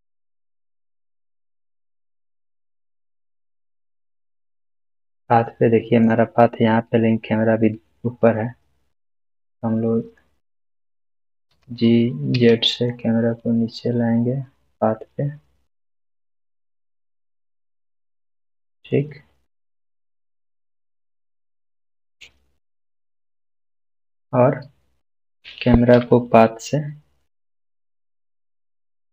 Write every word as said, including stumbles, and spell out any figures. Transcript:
Path पे देखिए, हमारा पाथ यहाँ पे, लेकिन कैमरा भी ऊपर है। हम लोग जी जेड से कैमरा को नीचे लाएंगे पाथ पे, ठीक। और कैमरा को पाथ से